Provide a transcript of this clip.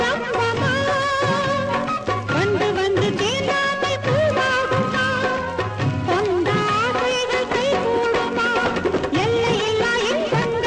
(no speech)